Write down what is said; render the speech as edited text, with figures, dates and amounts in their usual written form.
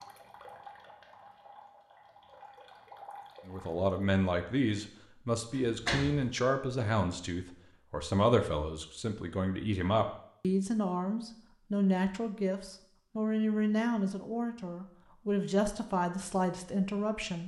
And with a lot of men like these, must be as clean and sharp as a houndstooth, or some other fellow's simply going to eat him up. Deeds and arms, no natural gifts, nor any renown as an orator, would have justified the slightest interruption.